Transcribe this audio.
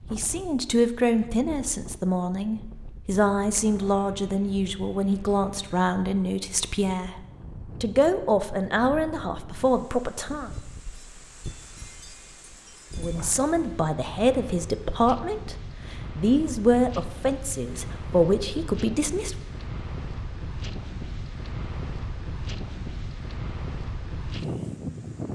He seemed to have grown thinner since the morning. His eyes seemed larger than usual when he glanced round and noticed Pierre. To go off an hour and a half before the proper time. When summoned by the head of his department, these were offences for which he could be dismissed.